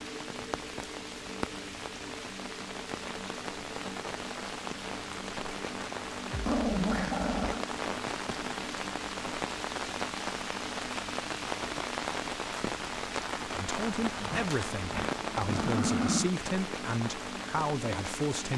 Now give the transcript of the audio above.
Everything, how his brothers had deceived him and how they had forced him